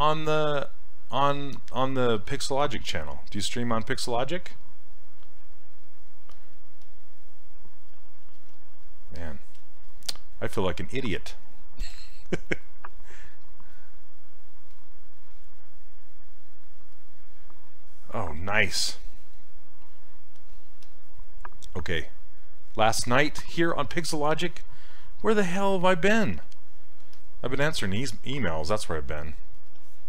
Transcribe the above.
on the Pixelogic channel? Do you stream on Pixelogic? Man, I feel like an idiot. Oh, nice. Okay, last night here on Pixelogic, where the hell have I been? I've been answering these emails, that's where I've been.